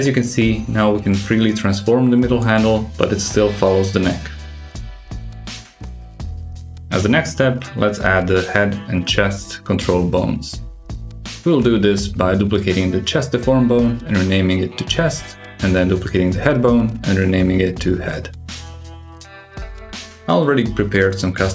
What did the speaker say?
As you can see, now we can freely transform the middle handle, but it still follows the neck. As the next step, let's add the head and chest control bones. We'll do this by duplicating the chest deform bone and renaming it to chest, and then duplicating the head bone and renaming it to head. I already prepared some custom